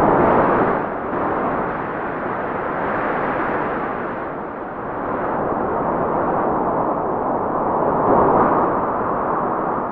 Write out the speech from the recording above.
(no speech)